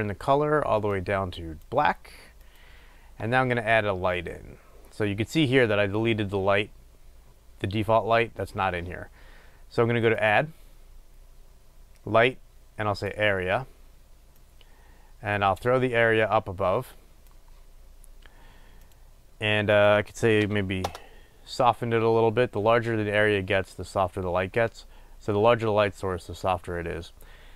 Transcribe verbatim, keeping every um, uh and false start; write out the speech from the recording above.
in the color all the way down to black. And now I'm going to add a light in. So you can see here that I deleted the light, the default light, that's not in here. So I'm going to go to add, light, and I'll say area. And I'll throw the area up above. And uh, I could say maybe soften it a little bit. The larger the area gets, the softer the light gets. So the larger the light source, the softer it is.